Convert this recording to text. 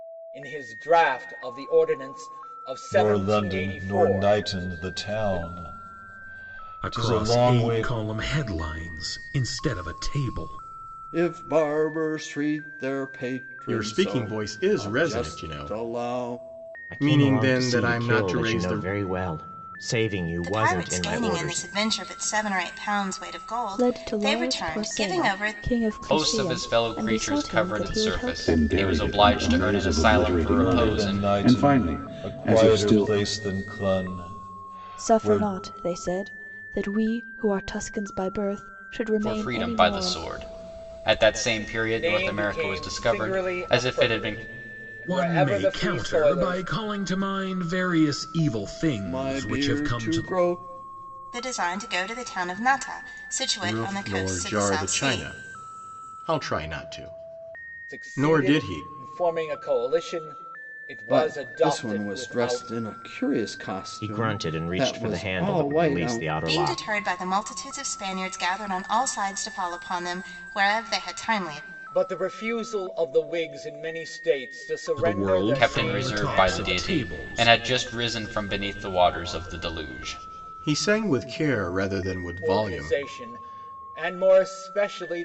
in his draft of the ordinance of 1784. Nor London, nor Knighton the town. Across 8-column headlines instead of a table. If barbers treat their patrons, your speaking voice is resonant, you know. Meaning then that I'm not to raise the... very well. Saving you wasn't in my orders. The pirates gaining in this adventure but 7 or 8 pounds weight of gold, they returned, giving over most of his fellow creatures covered its surface. He was obliged to earn an asylum for repose and finally, a quieter place than Clun. Suffer not, they said, that we, who are Tuscans by birth, should remain for freedom by the sword. At that same period, North America was discovered as if it had been... One may counter by calling to mind various evil things which have come to the design to go to the town of Nata, situated on the coast of the South Sea. China. I'll try not to. Nor did he. Forming a coalition, it was adopted. This one was dressed in a curious costume. He grunted and reached for the handle that would release the outer lock. Being deterred by the multitudes of Spaniards gathered on all sides to fall upon them, whereof they had timely. But the refusal of the Whigs in many states to surrender the kept in reserve by the deity, and had just risen from beneath the waters of the deluge. He sang with care rather than with volume. And more especially